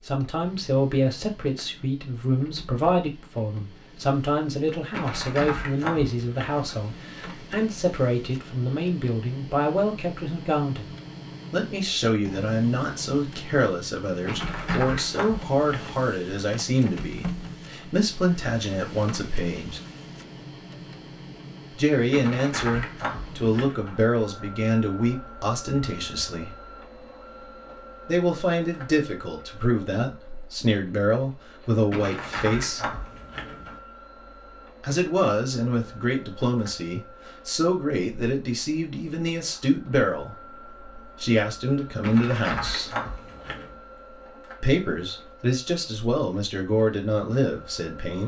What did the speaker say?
Sometimes there will be a separate suite of rooms provided for them, sometimes a little house away from the noises of the household, and separated from the main building by a well-kept little garden. Let me show you that I am not so careless of others, or so hard-hearted as I seem to be. Miss Plantagenet wants a page. Jerry, in answer to a look of Beryl's, began to weep ostentatiously. "They will find it difficult to prove that," sneered Beryl, with a white face. As it was, and with great diplomacy, so great that it deceived even the astute Beryl, she asked him to come into the house. "Papers? It is just as well Mr. Gore did not live," said Payne.